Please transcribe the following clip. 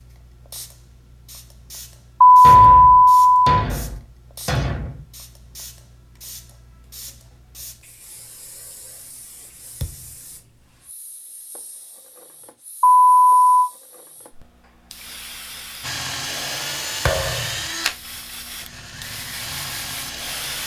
(no speech)